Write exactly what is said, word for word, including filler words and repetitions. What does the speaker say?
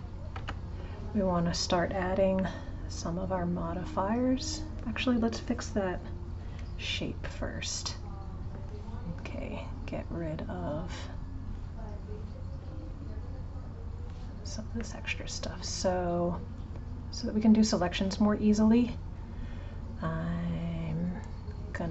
we want to start adding some of our modifiers. Actually, let's fix that shape first. Okay, get rid of some of this extra stuff so so that we can do selections more easily. I'm